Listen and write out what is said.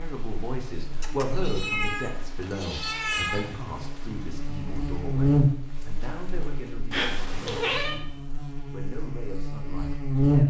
terrible voices were heard from the depths below as they passed through this evil doorway. And now they were in a region of no when no ray of sunlight could ever